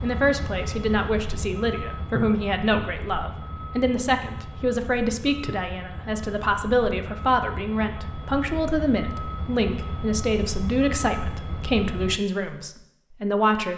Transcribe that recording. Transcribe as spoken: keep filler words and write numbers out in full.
In the first place, he did not wish to see Lydia, for whom he had no great love; and in the second, he was afraid to speak to Diana as to the possibility of her father being Wrent. Punctual to the minute, Link, in a state of subdued excitement, came to Lucian's rooms, and the watcher,